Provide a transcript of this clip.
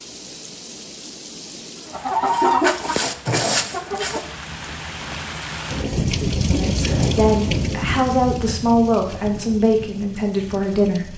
Then, how about the small loaf and some bacon intended for her dinner?